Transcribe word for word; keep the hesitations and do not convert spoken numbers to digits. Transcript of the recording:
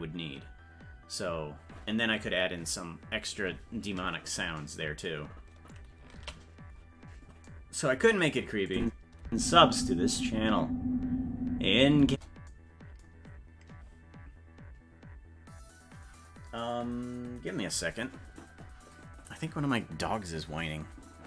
would need. So, and then I could add in some extra demonic sounds there too. So I couldn't make it creepy. And subs to this channel. In Um, give me a second. I think one of my dogs is whining.